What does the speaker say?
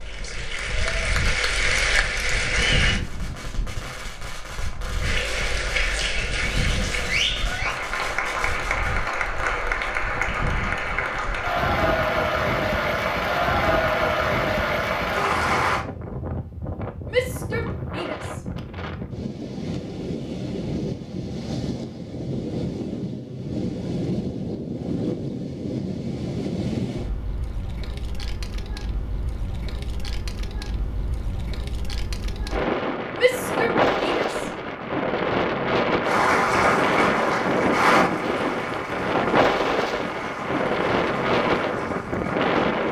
(no speech)